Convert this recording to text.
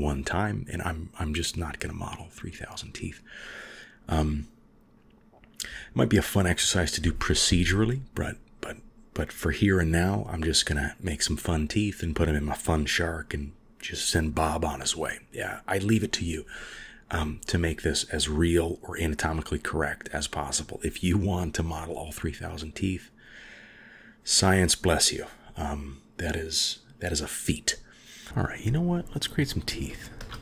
one time, and I'm just not going to model 3,000 teeth. It might be a fun exercise to do procedurally, but for here and now, I'm just going to make some fun teeth and put them in my fun shark and just send Bob on his way. Yeah, I leave it to you to make this as real or anatomically correct as possible. If you want to model all 3,000 teeth, science bless you. That is a feat. All right, you know what? Let's create some teeth.